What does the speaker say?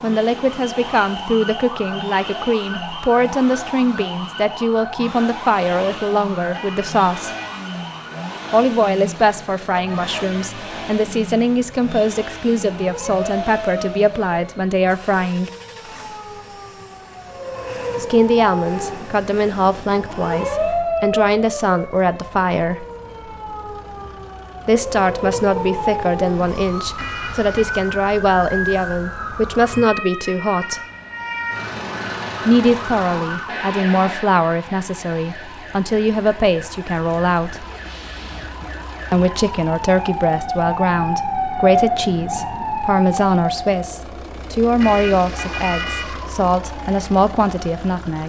When the liquid has become, through the cooking, like a cream, pour it on the string beans, that you will keep on the fire a little longer, with the sauce. Olive oil is best for frying mushrooms, and the seasoning is composed exclusively of salt and pepper to be applied when they are frying. Skin the almonds, cut them in half lengthwise, and dry in the sun or at the fire. This tart must not be thicker than 1 inch, so that it can dry well in the oven, which must not be too hot. Knead it thoroughly, adding more flour if necessary, until you have a paste you can roll out. And with chicken or turkey breast well ground, grated cheese, Parmesan or Swiss, 2 or more yolks of eggs, salt, and a small quantity of nutmeg.